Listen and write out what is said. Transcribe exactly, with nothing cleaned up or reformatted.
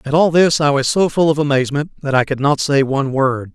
At all this I was so full of amazement that I could not say one word.